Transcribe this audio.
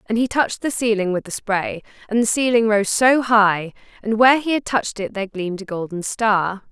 and he touched the ceiling with the spray, and the ceiling rose so high, and where he had touched it there gleamed a golden star.